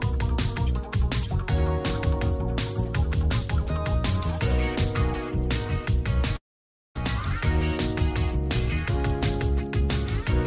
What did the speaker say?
(no speech)